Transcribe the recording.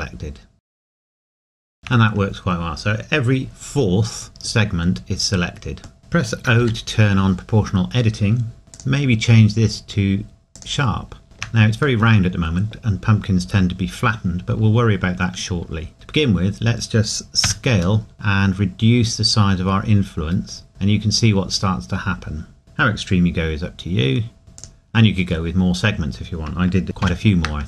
selected. And that works quite well. So every fourth segment is selected. Press O to turn on proportional editing. Maybe change this to sharp. Now it's very round at the moment and pumpkins tend to be flattened, but we'll worry about that shortly. To begin with, let's just scale and reduce the size of our influence, and you can see what starts to happen. How extreme you go is up to you, and you could go with more segments if you want. I did quite a few more.